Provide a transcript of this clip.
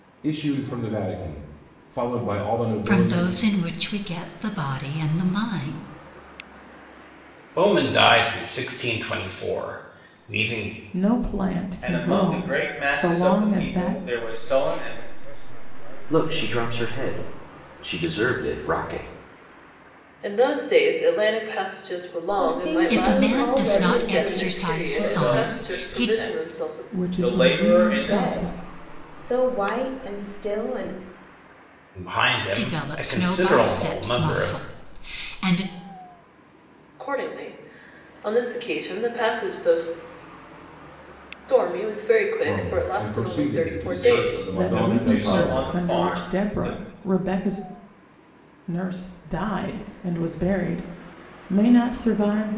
issued from the Vatican, followed by all the nobility. From those in which we get the body and the mind. Bowman died in 1624, leaving no plant and among the great masses of the people there was sullen and... Look, she drops her head. She deserved it, rocking. In those days, Atlantic passages were long and might last. If a man does not exercise his honor, he which is the laborer himself. So white and still and behind him develops a considerable number of... And accordingly, on this occasion, the passage, though stormy, was very quick, for it lasted only 34 days. The week on which Deborah, Rebecca's nurse, died and was buried, may not survive